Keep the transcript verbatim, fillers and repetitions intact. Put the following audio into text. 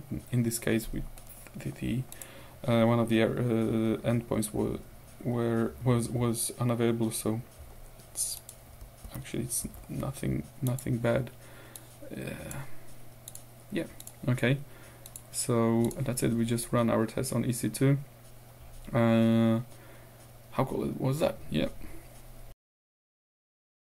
in this case with the T, uh, one of the uh, endpoints was where was was unavailable. So it's actually it's nothing nothing bad. Uh, yeah. Okay. So that's it. We just run our test on E C two. Uh, how cool was that? Yeah.